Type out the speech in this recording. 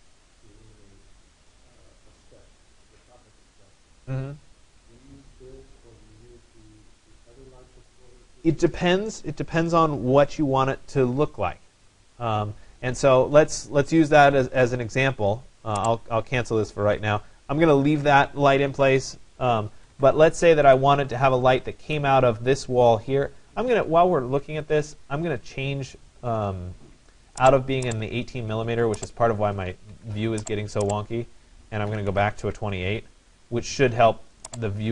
Mm-hmm. It depends. It depends on what you want it to look like. And so let's use that as an example. I'll cancel this for right now. I'm going to leave that light in place. But let's say that I wanted to have a light that came out of this wall here. While we're looking at this, I'm going to change out of being in the 18 millimeter, which is part of why my view is getting so wonky, and I'm going to go back to a 28, which should help the view